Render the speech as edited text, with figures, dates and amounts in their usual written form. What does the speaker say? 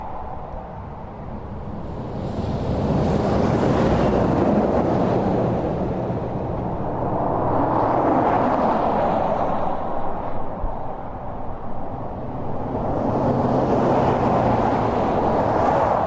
(no speech)